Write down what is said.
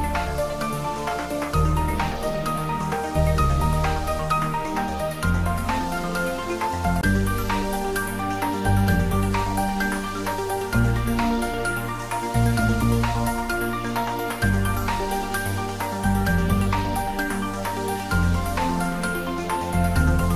(no speech)